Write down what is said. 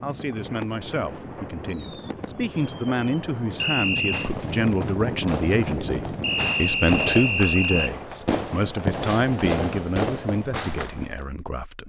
"I'll see this man myself," he continued, speaking to the man into whose hands he had put the general direction of the agency. He spent 2 busy days, most of his time being given over to investigating Aaron Grafton.